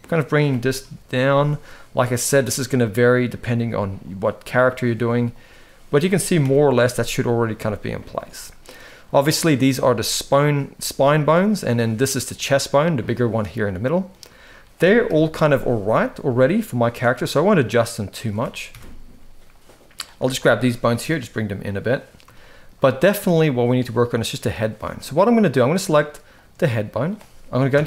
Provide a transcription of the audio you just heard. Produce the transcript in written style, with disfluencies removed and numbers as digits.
kind of bringing this down. Like I said, this is going to vary depending on what character you're doing, but you can see more or less that should already kind of be in place. Obviously, these are the spine bones, and then this is the chest bone, the bigger one here in the middle. They're all kind of all right already for my character, so I won't adjust them too much. I'll just grab these bones here, just bring them in a bit. But definitely what we need to work on is just the head bone. So what I'm going to do, I'm going to select the head bone. I'm going to go